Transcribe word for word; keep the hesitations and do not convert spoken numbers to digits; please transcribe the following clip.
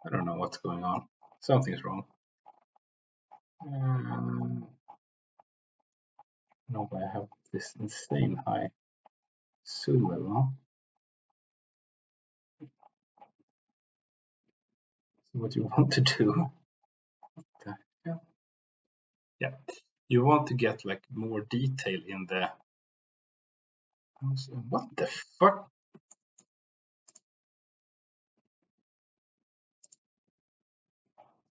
I don't know what's going on. Something's wrong. Um, no, but I have this insane high zoom level. So what you want to do? What the hell? Yeah, you want to get like more detail in the. What the fuck?